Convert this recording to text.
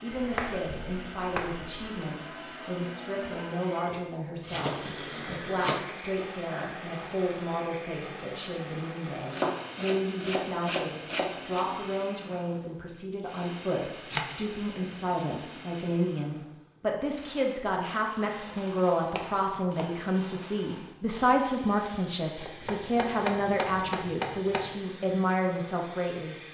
Even the kid, in spite of his achievements, was a stripling no larger than herself, with black, straight hair and a cold model face that chilled the noonday. Then he dismounted, dropped Rome's reins, and proceeded on foot, stooping and silent, like an Indian. "But this kid's got a half-Mexican girl at the crossing that he comes to see." Besides his marksmanship, the kid had another attribute for which he admired himself greatly.